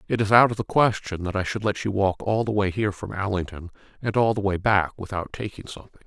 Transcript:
It is out of the question that I should let you walk all the way here from Allington and all the way back without taking something.